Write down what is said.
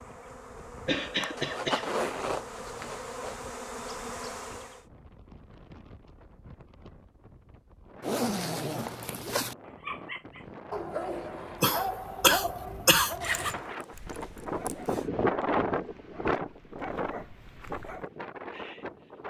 (no speech)